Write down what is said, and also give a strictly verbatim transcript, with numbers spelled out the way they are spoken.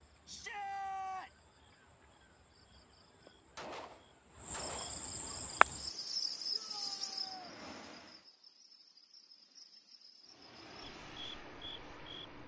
Shit!